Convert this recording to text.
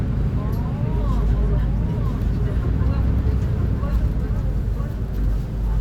(no speech)